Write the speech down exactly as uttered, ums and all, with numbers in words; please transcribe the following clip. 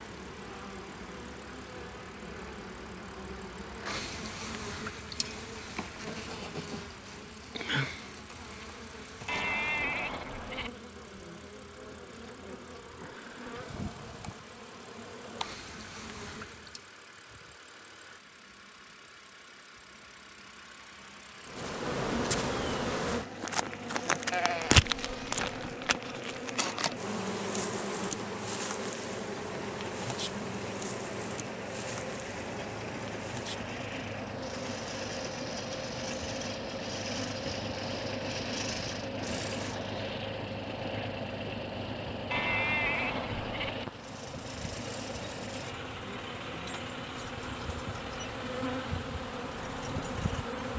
(no speech)